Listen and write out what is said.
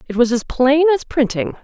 It was as plain as printing.